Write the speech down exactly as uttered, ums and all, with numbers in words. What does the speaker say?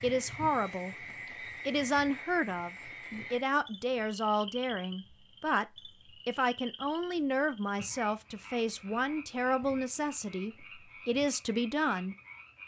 It is horrible, it is unheard of, it outdares all daring; but if I can only nerve myself to face one terrible necessity, it is to be done.